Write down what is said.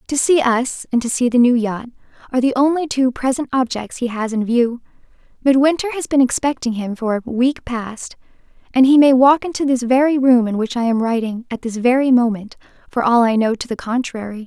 To see us and to see the new yacht are the only two present objects he has in view. Midwinter has been expecting him for a week past, and he may walk into this very room in which I am writing at this very moment, for all I know to the contrary.